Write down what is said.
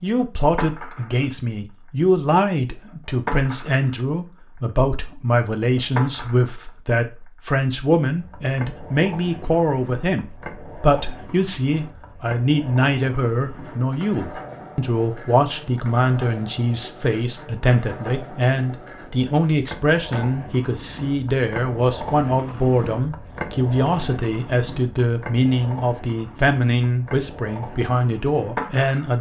You plotted against me. You lied to Prince Andrew about my relations with that French woman and made me quarrel with him. But you see, I need neither her nor you. Andrew watched the Commander-in-Chief's face attentively, and the only expression he could see there was one of boredom, curiosity as to the meaning of the feminine whispering behind the door, and a